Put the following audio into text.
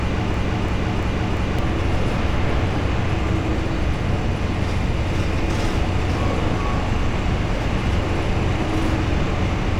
(no speech)